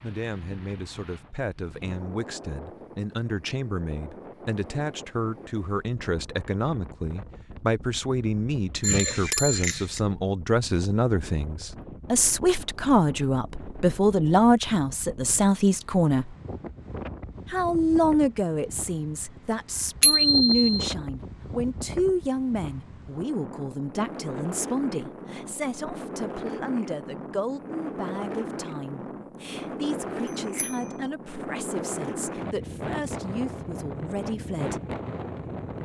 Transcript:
Madame had made a sort of pet of Anne Wickstead, an under-chambermaid, and attached her to her interest economically by persuading me to make her presents of some old dresses and other things. A swift car drew up before the large house at the southeast corner. How long ago it seems, that spring noonshine, when two young men, we will call them Dactyl and Spondy, set off to plunder the golden bag of time. These creatures had an oppressive sense that first youth was already fled.